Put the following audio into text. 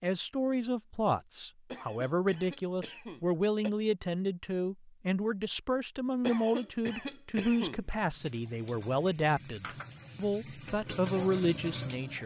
as stories of plots, however ridiculous, were willingly attended to, and were dispersed among the multitude to whose capacity they were well adapted, but of a religious nature.